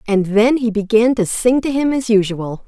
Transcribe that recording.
And then he began to sing to him as usual.